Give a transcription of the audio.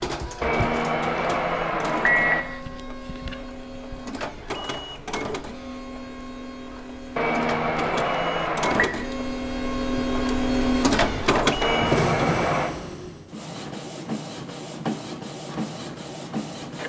(no speech)